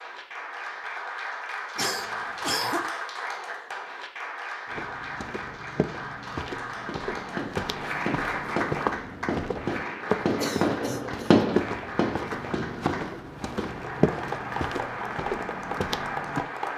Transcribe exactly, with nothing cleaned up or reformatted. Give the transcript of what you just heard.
(no speech)